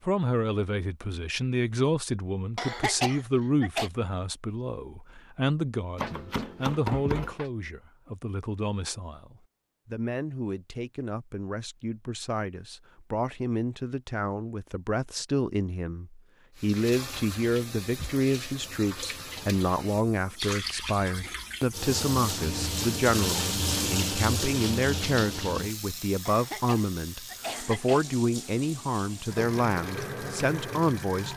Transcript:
From her elevated position, the exhausted woman could perceive the roof of the house below, and the garden, and the whole enclosure of the little domicile. The men who had taken up and rescued Brasidas brought him into the town with the breath still in him. He lived to hear of the victory of his troops, and not long after expired. Of Tisimachus, the general, encamping in their territory with the above armament, before doing any harm to their land, sent envoys